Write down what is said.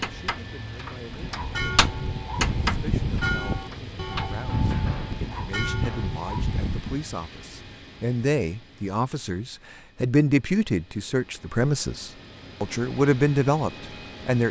She had been told by a neighbor that suspicion of foul play had been aroused. Information had been lodged at the police office, and they, the officers, had been deputed to search the premises. Culture would have been developed, and their